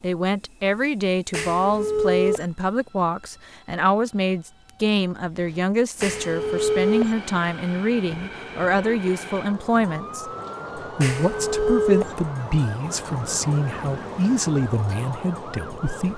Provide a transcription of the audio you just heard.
They went every day to balls, plays, and public walks, and always made game of their youngest sister for spending her time in reading or other useful employments. What's to prevent the bees from seeing how easily the man had dealt with the